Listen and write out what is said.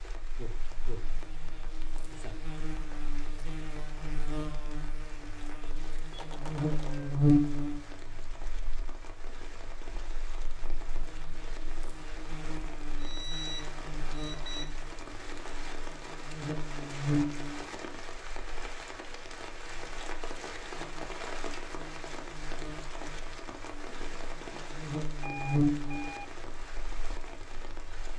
(no speech)